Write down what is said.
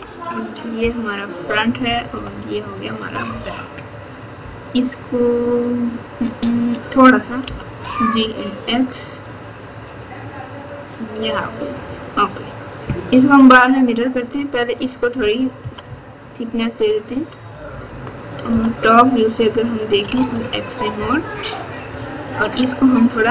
ये हमारा फ्रंट है और ये हो गया हमारा बैक। इसको थोड़ा सा GNX यहाँ पे ओके। इसको हम बाद में मिरर करते हैं, पहले इसको थोड़ी थिकनेस दे देते हैं। टॉप व्यू से अगर हम देखें एक्सट्रीम मोड और इसको हम थोड़ा